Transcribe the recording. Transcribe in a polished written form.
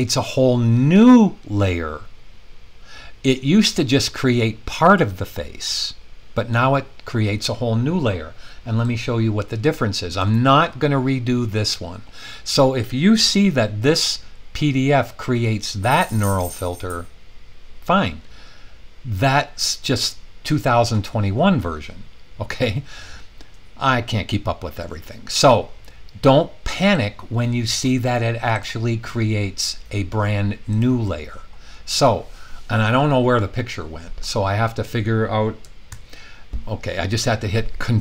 It's a whole new layer. It used to just create part of the face, but now it creates a whole new layer. And let me show you what the difference is. I'm not going to redo this one. So if you see that this PDF creates that neural filter, fine. That's just 2021 version, okay? I can't keep up with everything. So don't panic when you see that it actually creates a brand new layer. So, and I don't know where the picture went, so I have to figure out, okay, I just have to hit